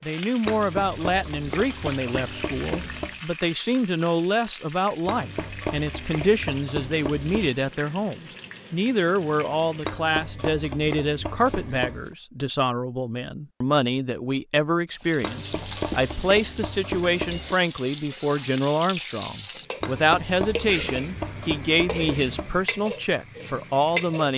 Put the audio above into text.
They knew more about Latin and Greek when they left school, but they seemed to know less about life and its conditions as they would meet it at their homes. Neither were all the class designated as carpetbaggers, dishonorable men. Money that we ever experienced. I placed the situation frankly before General Armstrong. Without hesitation, he gave me his personal check for all the money